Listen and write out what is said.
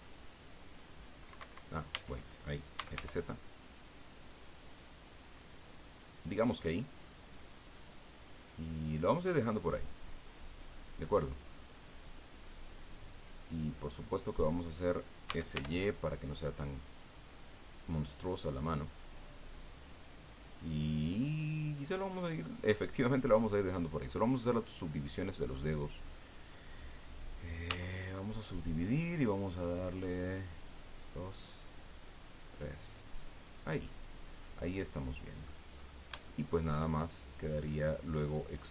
Wait, ahí, SZ. Digamos que ahí. Y lo vamos a ir dejando por ahí. ¿De acuerdo? Y por supuesto que vamos a hacer SY para que no sea tan monstruosa la mano. Y quizá lo vamos a ir, efectivamente lo vamos a ir dejando por ahí. Solo vamos a hacer las subdivisiones de los dedos. Vamos a subdividir y vamos a darle 2, 3. Ahí estamos bien. Y pues nada más quedaría luego